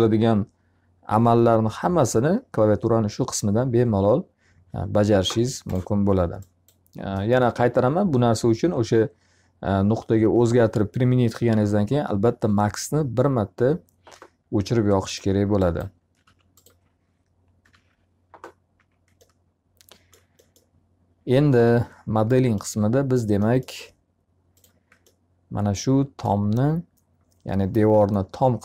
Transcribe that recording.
Degan amallarni hammasini klaviaturaning shu qismidan bemalol bajarishingiz mumkin bo'ladi. Yana qaytaraman, bu narsa uchun o'sha nuqtaga o'zgartirib priminit qilganingizdan keyin albatta maxni bir marta o'chirib yoqish kerak bo'ladi. Endi modeling qismida biz demak mana shu tomni, ya'ni devorni tom